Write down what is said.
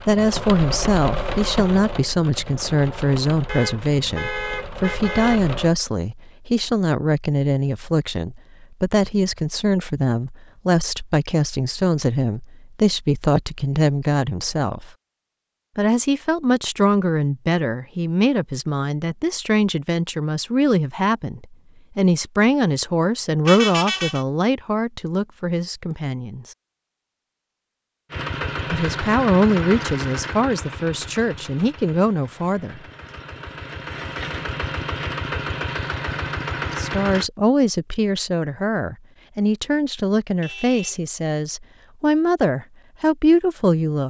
that as for himself, he shall not be so much concerned for his own preservation. For if he die unjustly, he shall not reckon it any affliction, but that he is concerned for them, lest, by casting stones at him, they should be thought to condemn God himself. But as he felt much stronger and better, he made up his mind that this strange adventure must really have happened, and he sprang on his horse and rode off with a light heart to look for his companions. But his power only reaches as far as the first church, and he can go no farther. The stars always appear so to her, and he turns to look in her face. He says, "Why, Mother, how beautiful you look!